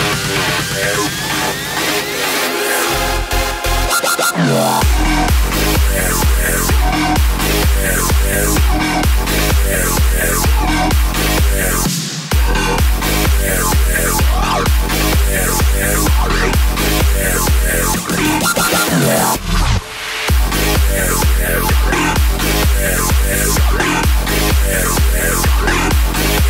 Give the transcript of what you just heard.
(no speech)